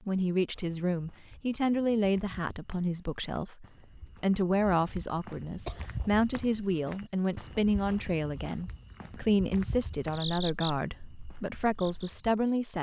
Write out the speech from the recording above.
When he reached his room, he tenderly laid the hat upon his bookshelf, and to wear off his awkwardness, mounted his wheel and went spinning on trail again. Clean insisted on another guard, but Freckles was stubbornly set